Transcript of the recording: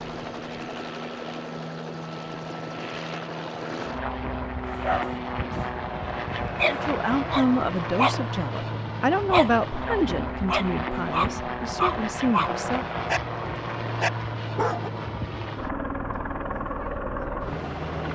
Natural outcome of a dose of Jell-O. I don't know about pungent, continued Pius. You certainly seem to be suffering.